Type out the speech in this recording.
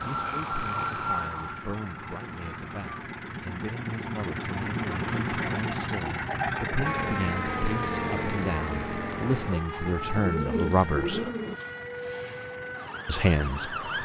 Each boat came out the fire which burned brightly at the back, and bidding his mother come in and keep very still, the prince began to pace up and down, listening for the return of the robbers. His hands